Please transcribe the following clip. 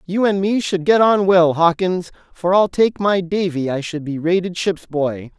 You and me should get on well, Hawkins, for I'll take my Davy I should be rated ship's boy.